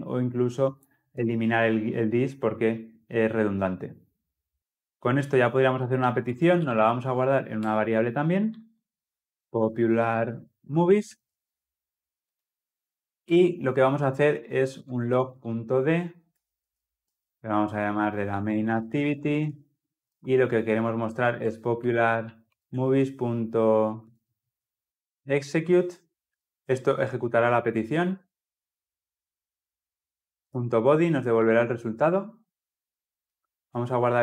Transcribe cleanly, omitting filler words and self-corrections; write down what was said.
o incluso eliminar el this porque es redundante. Con esto ya podríamos hacer una petición, nos la vamos a guardar en una variable también, popular movies, y lo que vamos a hacer es un log.d, que vamos a llamar de la main activity, y lo que queremos mostrar es popular movies.execute. Esto ejecutará la petición. .body nos devolverá el resultado. Vamos a guardar